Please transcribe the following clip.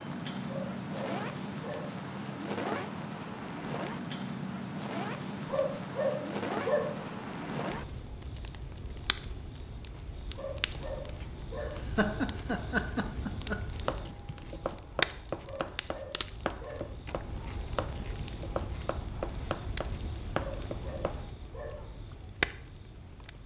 (no speech)